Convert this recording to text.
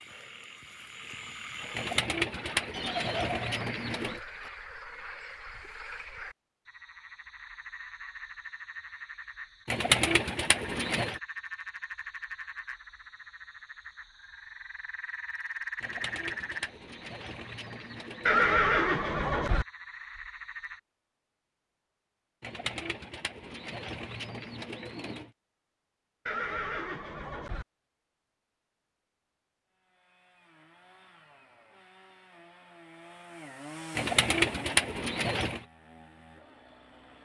(no speech)